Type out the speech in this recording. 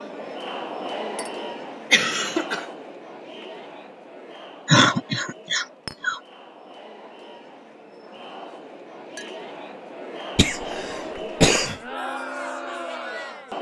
(no speech)